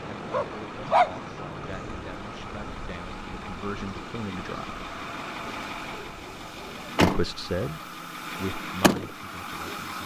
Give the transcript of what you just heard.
Conversion to Kilometer Drive. Quist said, with my